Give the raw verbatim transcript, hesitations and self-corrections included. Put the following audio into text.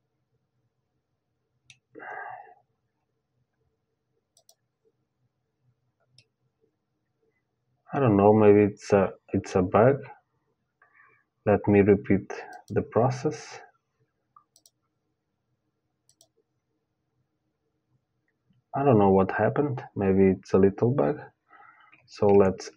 I don't know, maybe it's a it's a bug. Let me repeat the process. I don't know what happened, maybe it's a little bug. So let's